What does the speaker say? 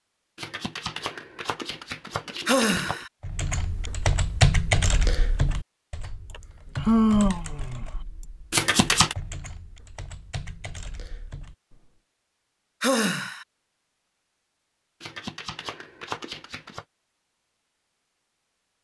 (no speech)